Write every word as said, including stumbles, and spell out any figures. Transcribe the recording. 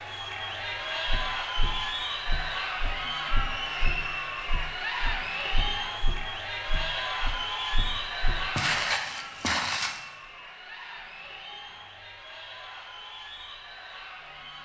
(no speech)